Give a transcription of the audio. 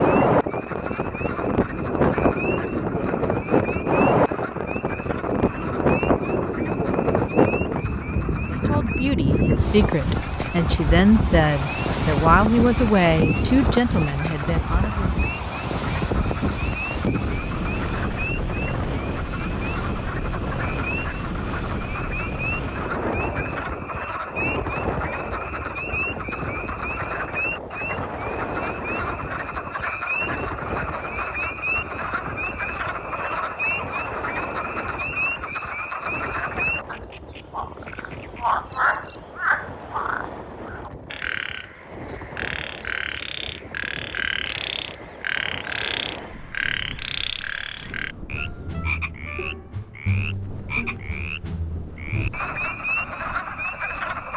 He told Beauty his secret, and she then said that while he was away 2 gentlemen had been on a visit.